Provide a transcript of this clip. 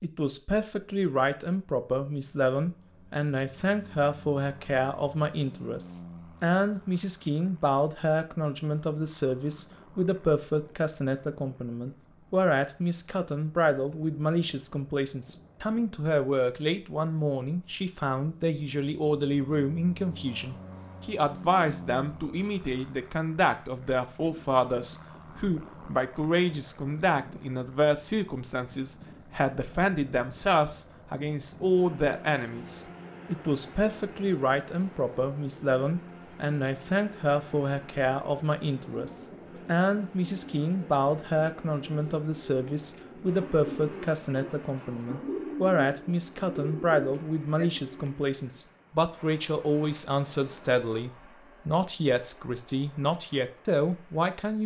It was perfectly right and proper, Miss Devon, and I thanked her for her care of my interests. And Mrs. Keene bowed her acknowledgment of the service with a perfect castanet accompaniment, whereat Miss Cotton bridled with malicious complacency. Coming to her work late one morning, she found the usually orderly room in confusion. He advised them to imitate the conduct of their forefathers, who, by courageous conduct in adverse circumstances, had defended themselves against all their enemies. It was perfectly right and proper, Miss Devon, and I thanked her for her care of my interests. And Mrs. Keene bowed her acknowledgment of the service with a perfect castanet accompaniment, whereat Miss Cotton bridled with malicious complacency. But Rachel always answered steadily, "Not yet, Christie, not yet. So, why can't you